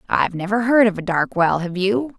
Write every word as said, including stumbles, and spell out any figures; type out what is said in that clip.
I've never heard of a dark well, have you?